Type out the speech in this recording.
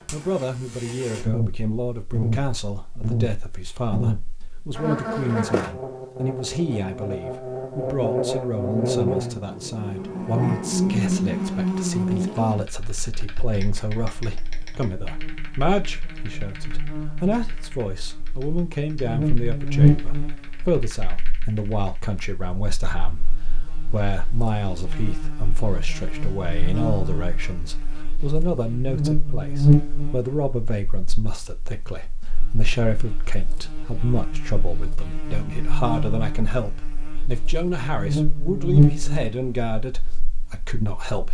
Her brother, who about a year ago became Lord of Brum Castle at the death of his father, was one of the Queen's men, and it was he, I believe, who brought Sir Roland Somers to that side. One would scarcely expect to see these varlets of the city playing so roughly. Come hither. Madge, he shouted, and at its voice a woman came down from the upper chamber, further south in the wild country round Westerham, where miles of heath and forest stretched away in all directions, was another noted place where the robber vagrants mustered thickly, and the Sheriff of Kent had much trouble with them. Don't hit harder than I can help, and if Jonah Harris would leave his head unguarded, I could not help